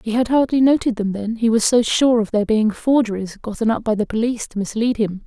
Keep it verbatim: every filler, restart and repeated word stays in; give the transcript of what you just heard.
He had hardly noted them then, he was so sure of their being forgeries gotten up by the police to mislead him.